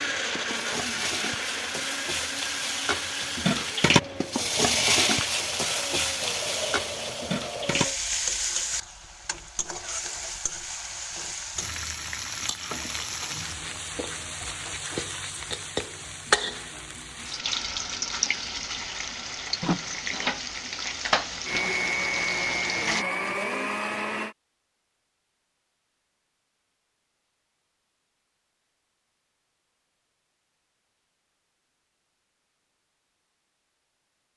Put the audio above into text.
(no speech)